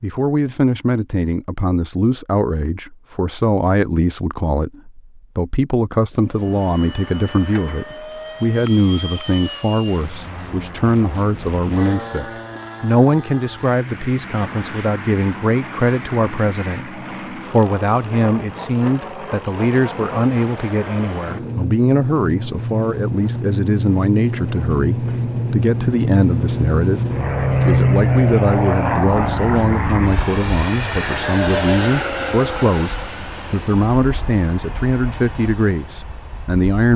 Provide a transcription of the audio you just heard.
Before we had finished meditating upon this loose outrage, for so I at least would call it, though people accustomed to the law may take a different view of it, we had news of a thing far worse, which turned the hearts of our women sick. No one can describe the peace conference without giving great credit to our president, for without him it seemed that the leaders were unable to get anywhere. Well, being in a hurry, so far at least as it is in my nature to hurry, to get to the end of this narrative, is it likely that I would have dwelled so long upon my coat of arms, but for some good reason? Doors closed, the thermometer stands at 350 degrees, and the iron